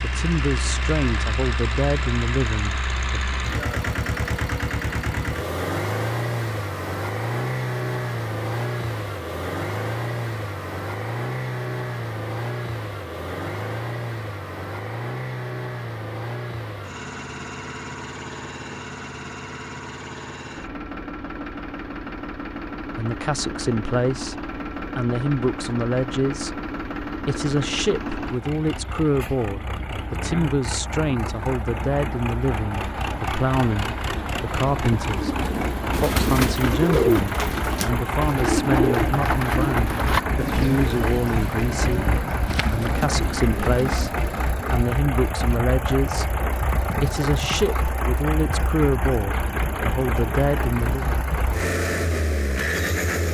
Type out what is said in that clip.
The timbers strain to hold the dead and the living. And the cassocks in place, and the hymn books on the ledges. It is a ship with all its crew aboard. The timbers strain to hold the dead and the living, the ploughmen, the carpenters, fox-hunting gentlemen, and the farmers smelling of mutton brand, the pews are warm and greasy, and the cassocks in place, and the hymn books on the ledges. It is a ship with all its crew aboard to hold the dead and the living.